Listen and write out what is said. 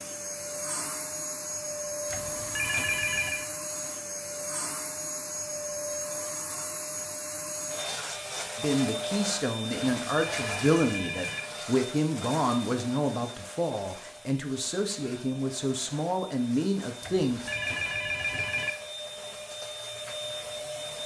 Been the keystone in an arch of villainy that, with him gone, was now about to fall, and to associate him with so small and mean a thing